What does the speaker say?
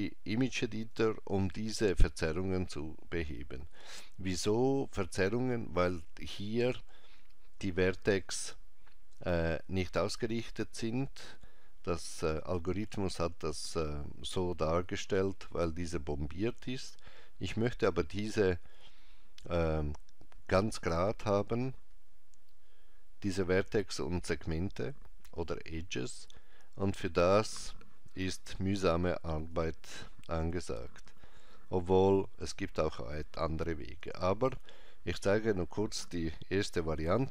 Image Editor, um diese Verzerrungen zu beheben. Wieso Verzerrungen? Weil hier die Vertex nicht ausgerichtet sind. Das Algorithmus hat das so dargestellt, weil diese bombiert ist. Ich möchte aber diese ganz gerade haben, diese Vertex und Segmente oder Edges, und für das ist mühsame Arbeit angesagt, obwohl es gibt auch andere Wege. Aber ich zeige nur kurz die erste Variante.